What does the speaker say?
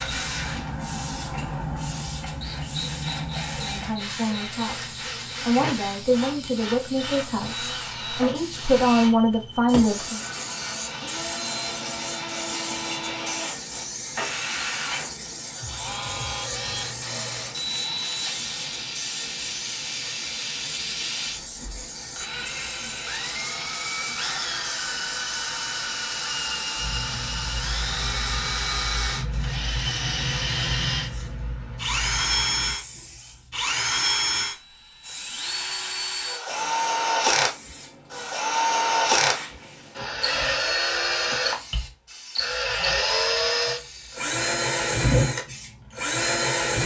Has taps, and one day they went into the Wickmakers' house, and each put on one of the fine wood